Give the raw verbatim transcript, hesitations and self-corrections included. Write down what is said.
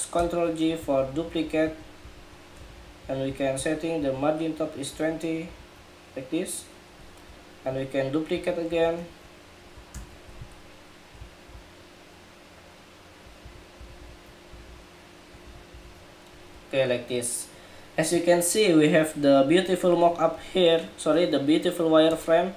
Control G for duplicate, and we can setting the margin top is twenty like this, and we can duplicate again. Okay, like this. As you can see, we have the beautiful mock-up here, sorry, the beautiful wireframe